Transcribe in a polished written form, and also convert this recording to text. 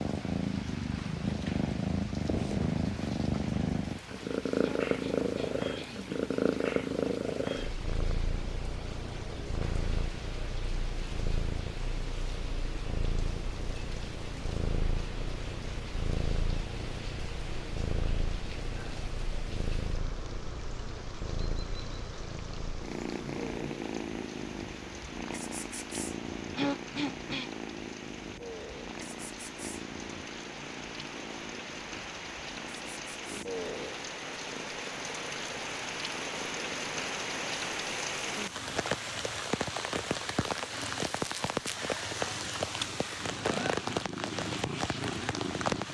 (no speech)